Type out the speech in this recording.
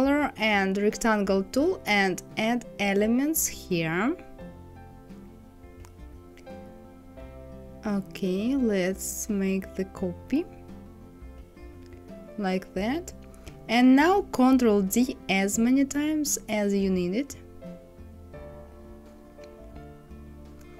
color and rectangle tool and add elements here. Okay, let's make the copy like that. And now Ctrl D as many times as you need it.